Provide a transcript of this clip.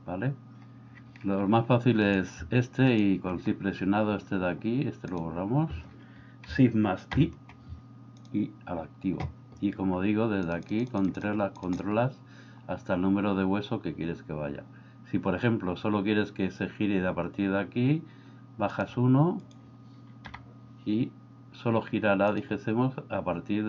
¿vale? Lo más fácil es este, y con shift presionado este de aquí, este lo borramos, shift más I y al activo. Y como digo, desde aquí controlas hasta el número de hueso que quieres que vaya. Si por ejemplo solo quieres que se gire a partir de aquí, bajas 1 y solo girará, dijésemos, a partir